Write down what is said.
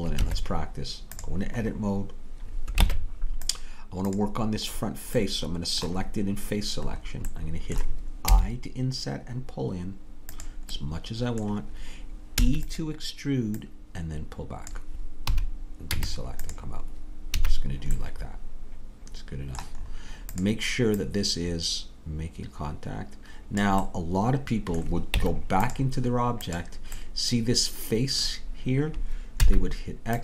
Let's practice. Go into edit mode. I want to work on this front face, so I'm going to select it in face selection. I'm going to hit I to inset and pull in as much as I want, E to extrude, and then pull back. And deselect and come out. Just going to do it like that. It's good enough. Make sure that this is making contact. Now, a lot of people would go back into their object, see this face here, they would hit X